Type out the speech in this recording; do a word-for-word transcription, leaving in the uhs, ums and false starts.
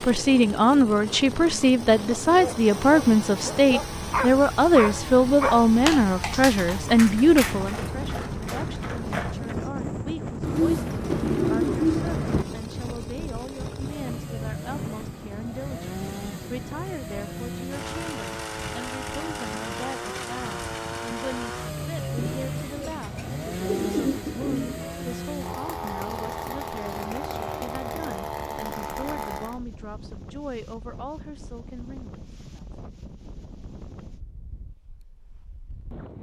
Proceeding onward, she perceived that besides the apartments of state, there were others filled with all manner of treasures, and beautiful and precious. Watch the miniature art, weak with voices, we are your servants, and shall obey all your commands with our utmost care and diligence. Retire therefore to your chambers, and repose on your bed at last, and when you see fit, repair to the bath. Because of his wound, his whole thought now was to repair the mischief he had done, and to pour the balmy drops of joy over all her silken ringlets.